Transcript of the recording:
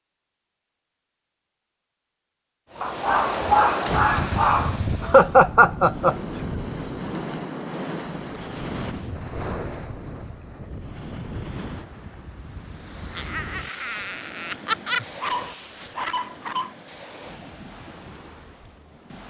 (no speech)